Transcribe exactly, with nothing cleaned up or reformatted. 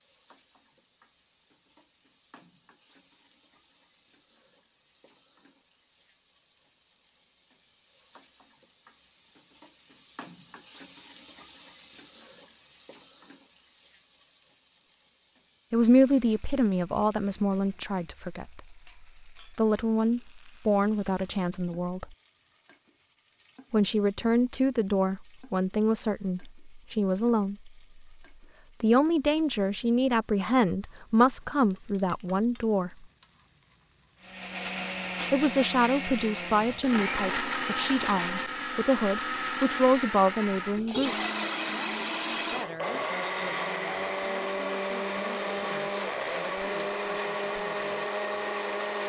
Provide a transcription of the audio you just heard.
It was merely the epitome of all that Miss Moreland tried to forget. The little one, born without a chance in the world. When she returned to the door, one thing was certain: she was alone. The only danger she need apprehend must come through that one door. It was the shadow produced by a chimney pipe of sheet iron, with a hood, which rose above a neighboring roof.